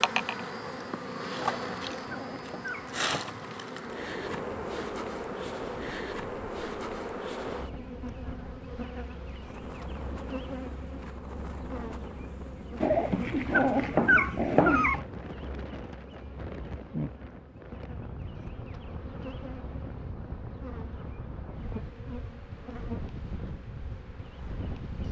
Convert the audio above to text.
(no speech)